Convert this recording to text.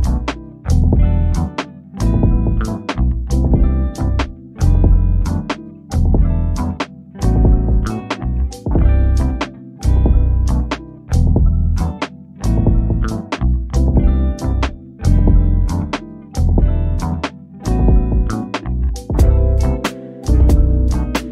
(no speech)